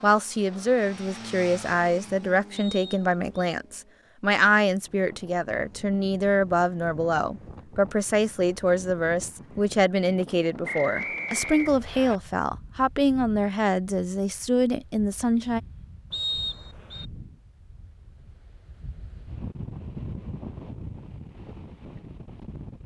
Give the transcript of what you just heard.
whilst he observed with curious eyes the direction taken by my glance, my eye and spirit together, turned neither above nor below, but precisely towards the verse which had been indicated before. A sprinkle of hail fell, hopping on their heads as they stood in the sunshine.